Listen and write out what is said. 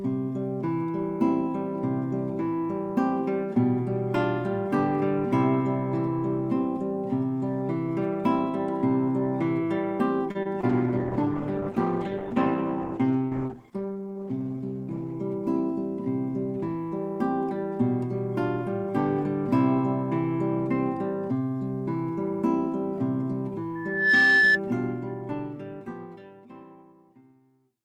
(no speech)